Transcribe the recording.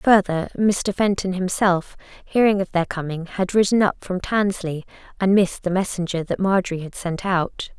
Further, Mr. Fenton himself, hearing of their coming, had ridden up from Tansley and missed the messenger that Marjorie had sent out.